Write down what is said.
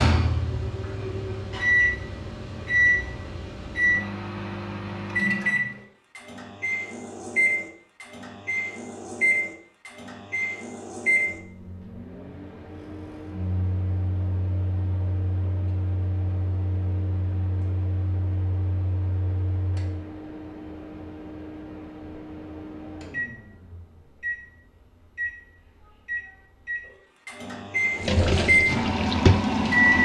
(no speech)